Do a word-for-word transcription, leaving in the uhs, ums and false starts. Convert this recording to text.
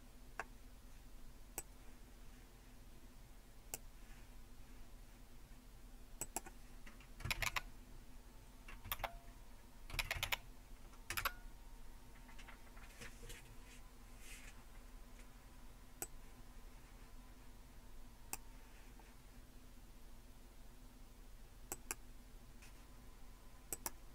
(no speech)